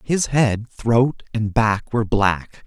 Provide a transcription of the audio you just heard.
His head, throat, and back were black.